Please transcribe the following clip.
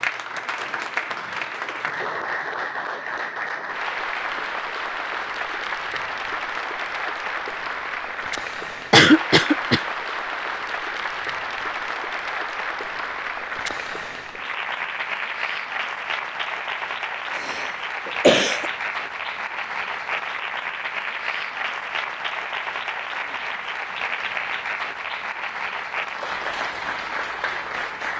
(no speech)